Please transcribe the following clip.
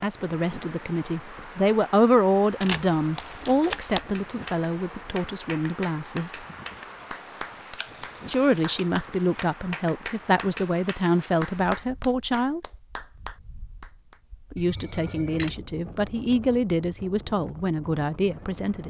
As for the rest of the committee, they were overawed and dumb, all except the little fellow with the tortoise-rimmed glasses. Assuredly she must be looked up and helped, if that was the way the town felt about her, poor child. Used to taking the initiative, but he eagerly did as he was told when a good idea presented